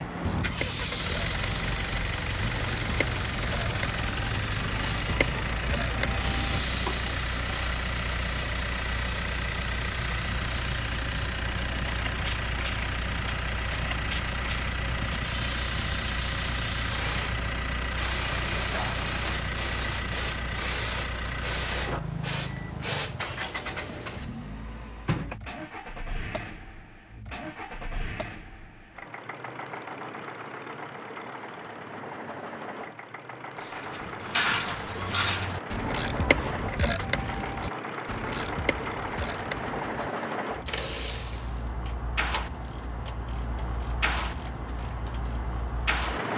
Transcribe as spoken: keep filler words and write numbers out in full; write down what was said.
(no speech)